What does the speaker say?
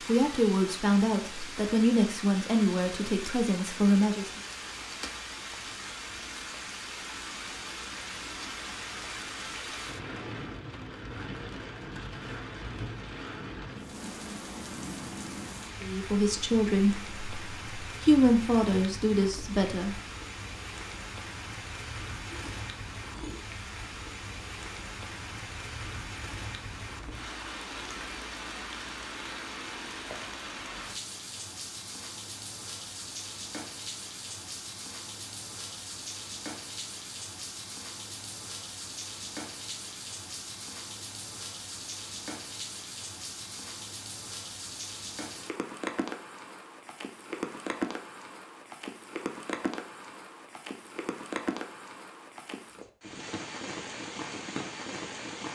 We afterwards found out that when eunuchs went anywhere to take presents for Her Majesty, for his children, human fathers do this better.